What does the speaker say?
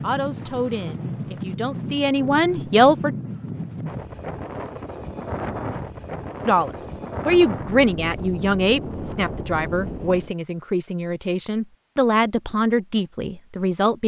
Auto's towed in. If you don't see anyone, yell for $. What are you grinning at, you young ape? Snapped the driver, voicing his increasing irritation. The lad to ponder deeply, the result being